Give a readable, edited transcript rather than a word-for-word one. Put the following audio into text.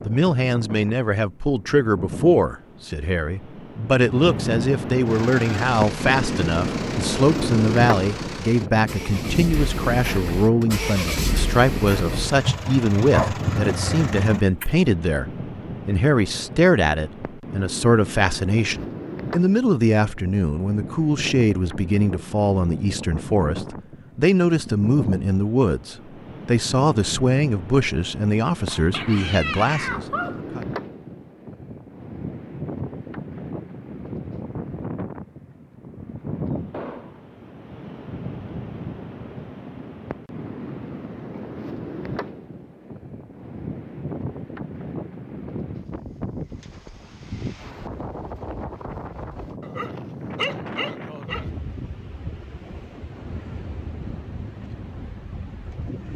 "The mill hands may never have pulled trigger before," said Harry, "but it looks as if they were learning how fast enough." The slopes in the valley gave back a continuous crash of rolling thunder. The stripe was of such even width that it seemed to have been painted there, and Harry stared at it in a sort of fascination. In the middle of the afternoon, when the cool shade was beginning to fall on the eastern forest, they noticed a movement in the woods. They saw the swaying of bushes, and the officers, who had glasses,